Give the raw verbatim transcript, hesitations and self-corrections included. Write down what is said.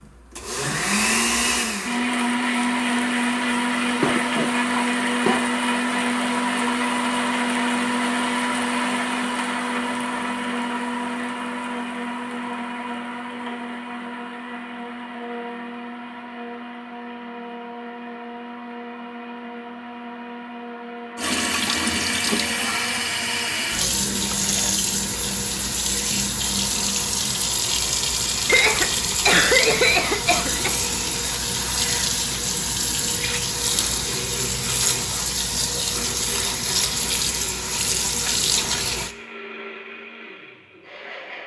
(no speech)